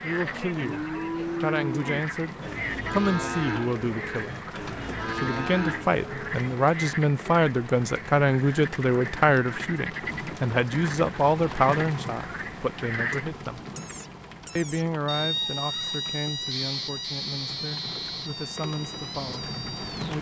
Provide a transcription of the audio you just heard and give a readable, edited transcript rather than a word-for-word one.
We will kill you, Jada and Guja answered. Come and see who will do the killing. So they began to fight, and the Raja's men fired their guns at Kara and Guja till they were tired of shooting, and had used up all their powder and shot, but they never hit them. The day being arrived, an officer came to the unfortunate minister with a summons to follow him.